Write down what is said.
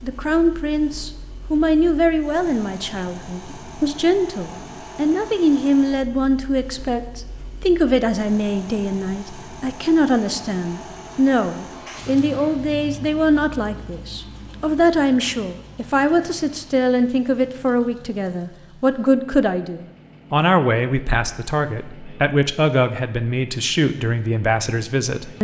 The Crown Prince, whom I knew very well in my childhood, was gentle, and nothing in him led one to expect. Think of it as I may day and night, I cannot understand. No, in the old days they were not like this. Of that I am sure. If I were to sit still and think of it for a week together, what good could I do? On our way we passed the target, at which Uggug had been made to shoot during the ambassador's visit.